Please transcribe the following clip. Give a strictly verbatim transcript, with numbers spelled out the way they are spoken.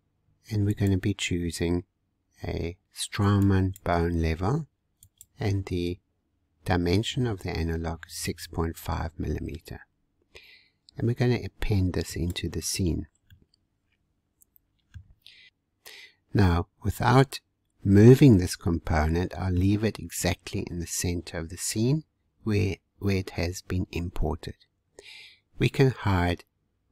and we're going to be choosing a Straumann bone level, and the dimension of the analog is six point five millimeter. And we're going to append this into the scene. Now, without moving this component, I'll leave it exactly in the center of the scene where, where it has been imported. We can hide